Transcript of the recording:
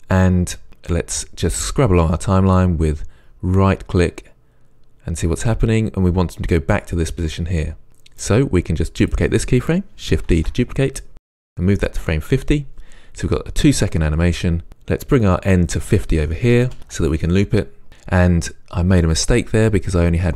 And let's just scrub along our timeline with right click and see what's happening. And we want them to go back to this position here. So we can just duplicate this keyframe, Shift D to duplicate, and move that to frame 50. So we've got a 2-second animation. Let's bring our end to 50 over here so that we can loop it. And I made a mistake there because I only had